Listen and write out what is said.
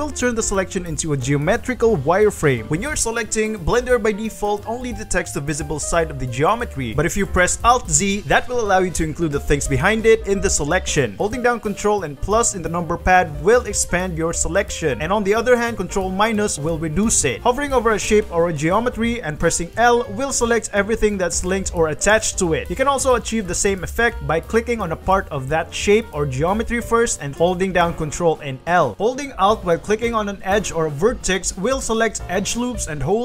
will turn the selection into a geometrical wireframe. When you're selecting, Blender by default only detects the visible side of the geometry, but if you press Alt-Z, that will allow you to include the things behind it in the selection. Holding down Ctrl and plus in the number pad will expand your selection, and on the other hand, Ctrl minus will reduce it. Hovering over a shape or a geometry and pressing L will select everything that's linked or attached to it. You can also achieve the same effect by clicking on a part of that shape or geometry first and holding down Ctrl and L. Holding Alt while clicking on an edge or a vertex will select edge loops and holes